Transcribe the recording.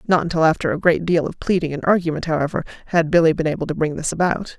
Not until after a great deal of pleading and argument, however, had Billy been able to bring this about.